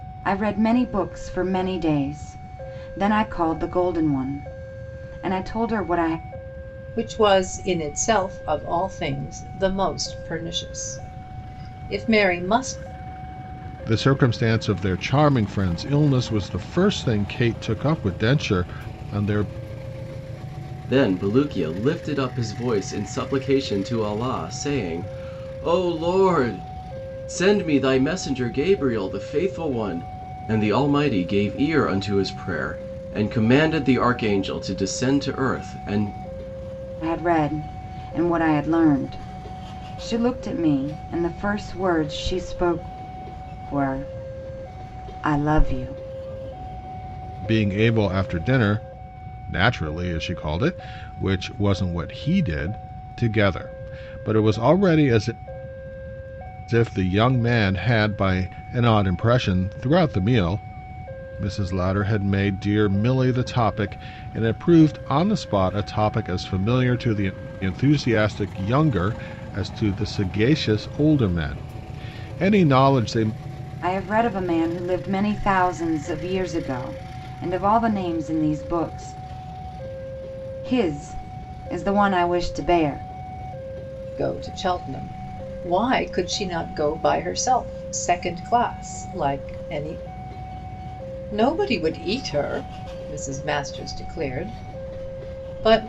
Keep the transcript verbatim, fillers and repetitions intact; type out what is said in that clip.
I read many books for many days. Then I called the golden one, and I told her what I... Which was in itself, of all things, the most pernicious. If Mary must... The circumstance of their charming friend's illness was the first thing Kate took up with Densher on their... Then Bulukiya lifted up his voice in supplication to Allah, saying, O Lord, send me thy messenger Gabriel, the faithful one. And the Almighty gave ear unto his prayer, and commanded the archangel to descend to earth, and... I had read, and what I had learned. She looked at me, and the first words she spoke were, I love you. Being able after dinner, naturally as she called it, which wasn't what he did, together. But it was already as if the young man had, by an odd impression throughout the meal, Missus Lowder had made dear Milly the topic, and it proved on the spot a topic as familiar to the enthusiastic younger as to the sagacious older men. Any knowledge they... I have read of a man who lived many thousands of years ago, and of all the names in these books, his is the one I wish to bear. Go to Cheltenham. Why could she not go by herself, second class, like any... Nobody would eat her, Missus Masters declared. But